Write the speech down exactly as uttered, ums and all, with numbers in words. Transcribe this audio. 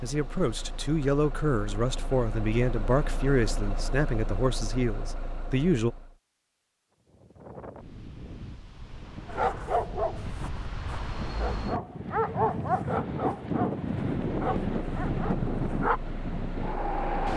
As he approached, two yellow curs rushed forth and began to bark furiously, snapping at the horse's heels. The usual.